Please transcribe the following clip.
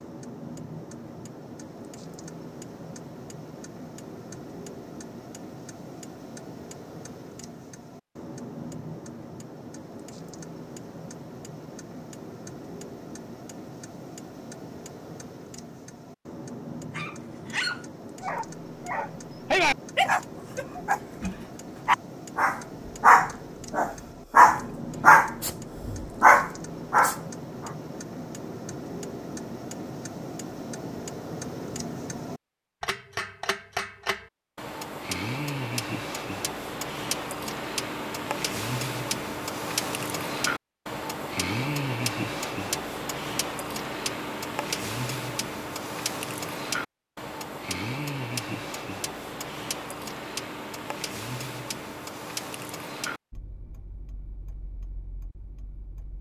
(no speech)